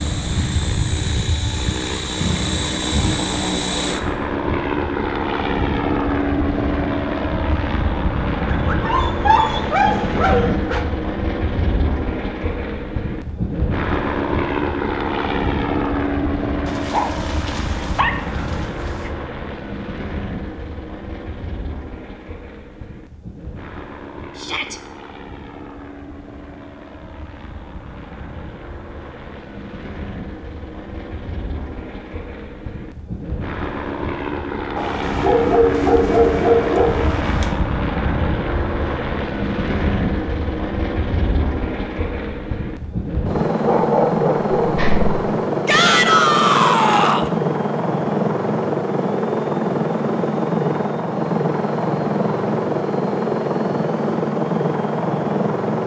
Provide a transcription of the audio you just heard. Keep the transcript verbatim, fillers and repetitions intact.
(no speech)